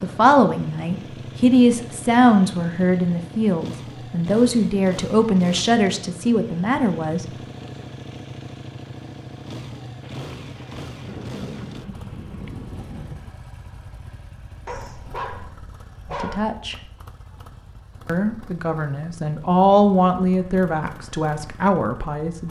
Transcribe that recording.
The following night, hideous sounds were heard in the fields, and those who dared to open their shutters to see what the matter was to touch. The governess and all Wantley at their backs to ask our pious